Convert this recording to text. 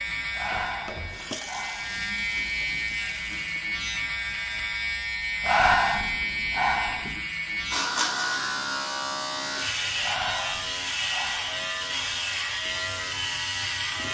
(no speech)